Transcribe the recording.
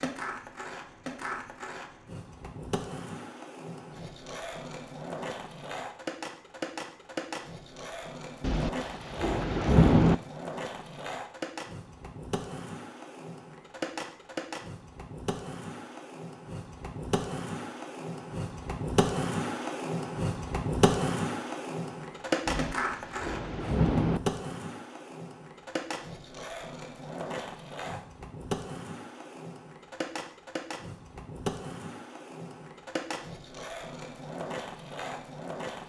(no speech)